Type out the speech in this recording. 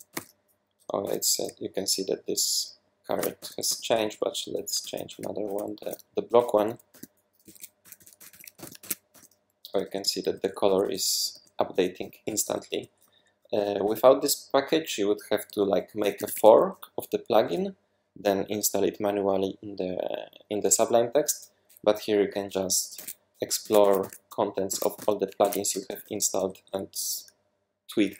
Oh, you can see that this card has changed, but let's change another one, the block one. Oh, you can see that the color is updating instantly. Without this package, you would have to make a fork of the plugin, then install it manually in the Sublime Text. But here you can just explore contents of all the plugins you have installed and tweak